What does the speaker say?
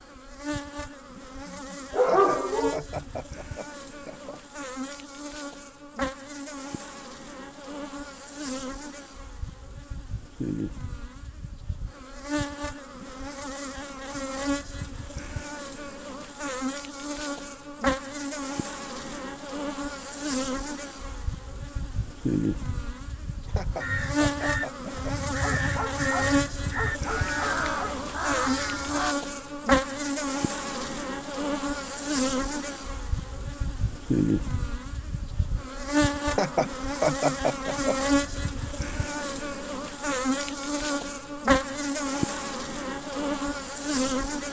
Quindi, quindi, quindi,